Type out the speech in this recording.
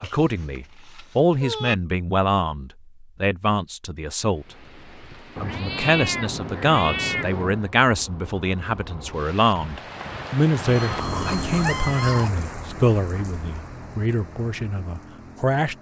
Accordingly, all his men being well armed, they advanced to the assault. And from the carelessness of the guards, they were in the garrison before the inhabitants were alarmed. Minutes later, I came upon her in the scullery with the greater portion of a crashed